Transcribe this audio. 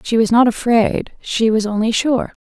She was not afraid, she was only sure.